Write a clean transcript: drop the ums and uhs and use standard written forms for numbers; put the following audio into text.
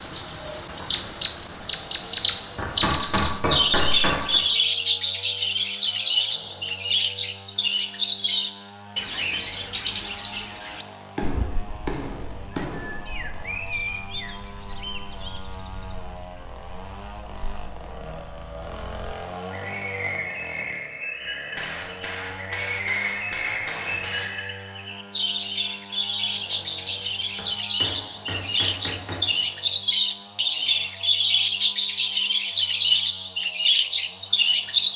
(no speech)